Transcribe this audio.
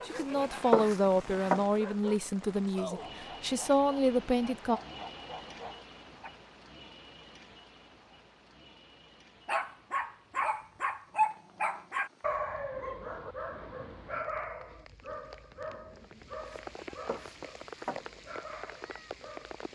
She could not follow the opera nor even listen to the music. She saw only the painted car.